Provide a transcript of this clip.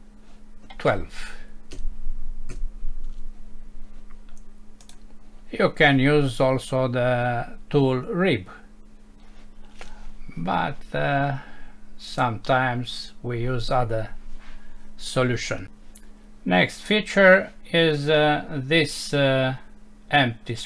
12. You can use also the tool rib, but sometimes we use other solution. Next feature is this empty